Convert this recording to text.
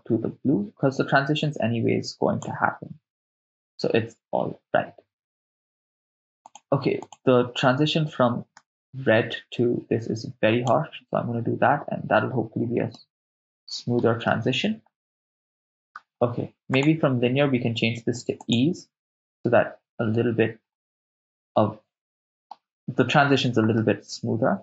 to the blue because the transition's anyways going to happen. So it's all right. Okay, the transition from red to this is very harsh, so I'm going to do that, and that'll hopefully be a smoother transition. Okay, maybe from linear we can change this to ease so that a little bit of the transition's a little bit smoother.